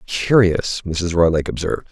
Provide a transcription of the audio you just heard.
Curious, Mrs. Roylake observed.